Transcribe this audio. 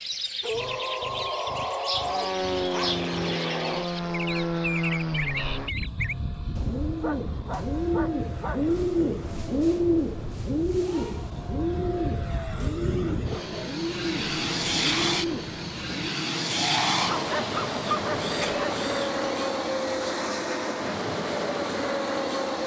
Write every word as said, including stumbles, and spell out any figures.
(no speech)